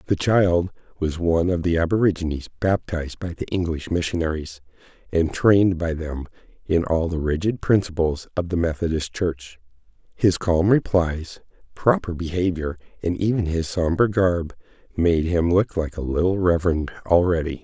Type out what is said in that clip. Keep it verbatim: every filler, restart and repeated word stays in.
The child was one of the Aborigines baptized by the English missionaries and trained by them in all the rigid principles of the Methodist Church. His calm replies, proper behavior, and even his somber garb made him look like a little reverend already.